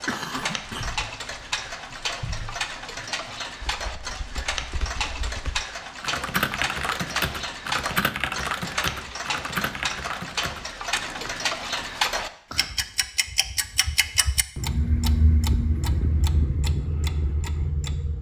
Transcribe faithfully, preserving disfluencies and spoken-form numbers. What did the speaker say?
(no speech)